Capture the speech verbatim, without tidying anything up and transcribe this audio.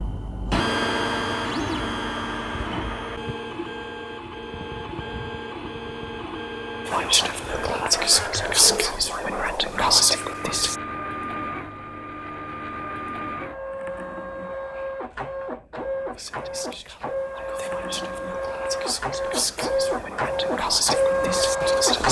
(no speech)